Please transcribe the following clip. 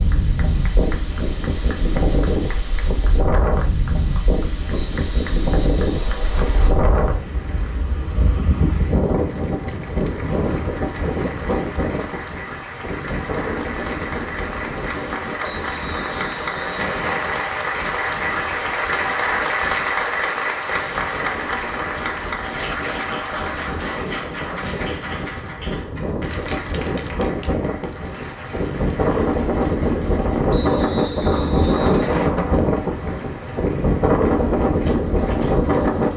(no speech)